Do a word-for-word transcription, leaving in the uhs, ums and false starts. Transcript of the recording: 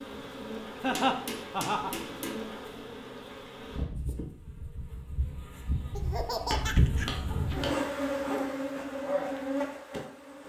(no speech)